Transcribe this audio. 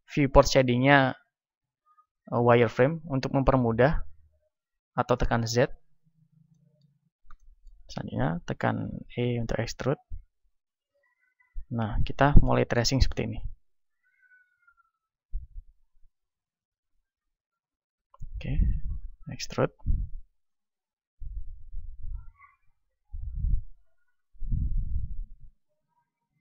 viewport shadingnya wireframe untuk mempermudah, atau tekan Z. Selanjutnya tekan E untuk extrude. Nah, kita mulai tracing seperti ini. Oke, extrude.